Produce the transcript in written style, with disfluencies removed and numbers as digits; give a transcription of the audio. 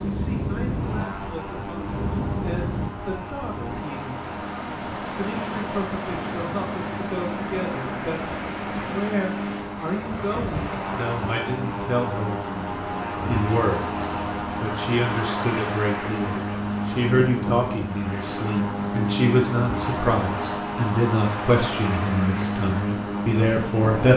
You see, I'm going to look upon you as a daughter even. But even in contradiction, it'll help us to go together. But where are you going? No, I didn't tell her in words, but she understood a great deal. She heard you talking in your sleep, and she was not surprised, and did not question him this time. He therefore